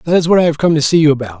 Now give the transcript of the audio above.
That is what I have come to see you about.